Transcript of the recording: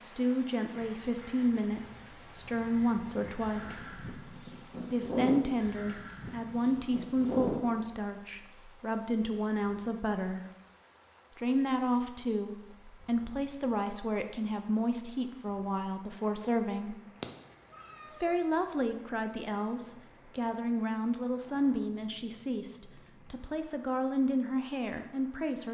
Stew gently 15 minutes, stirring once or twice. If then tender, add 1 teaspoonful cornstarch rubbed into 1 ounce of butter. Drain that off too, and place the rice where it can have moist heat for a while before serving. "It's very lovely," cried the elves, gathering round little Sunbeam as she ceased, to place a garland in her hair and praise her